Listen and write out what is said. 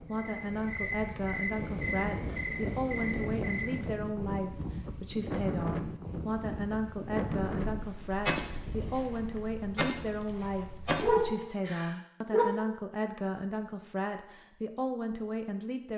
Mother and Uncle Edgar and Uncle Fred, they all went away and lived their own lives, but she stayed on. Mother and Uncle Edgar and Uncle Fred, they all went away and lived their own lives, but she stayed on. Mother and Uncle Edgar and Uncle Fred, they all went away and lived their